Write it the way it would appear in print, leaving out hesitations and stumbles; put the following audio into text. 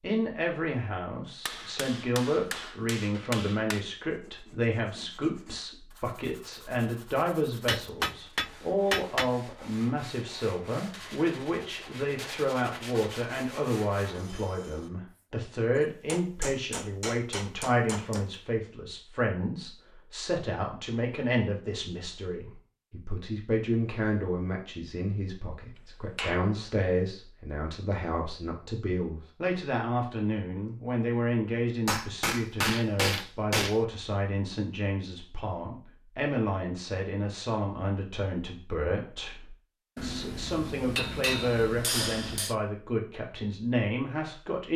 In every house, said Gilbert, reading from the manuscript, they have scoops, buckets, and divers vessels, all of massive silver, with which they throw out water and otherwise employ them. The third, impatiently waiting tidings from his faithless friends, set out to make an end of this mystery. He put his bedroom candle and matches in his pocket, crept downstairs and out of the house and up to Bill's. Later that afternoon, when they were engaged in the pursuit of minnows by the waterside in St. James's Park, Emmeline said in a solemn undertone to Bert, "Something of the flavour represented by the good captain's name has got